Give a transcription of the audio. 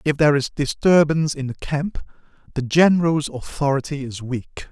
If there is disturbance in the camp, the general's authority is weak.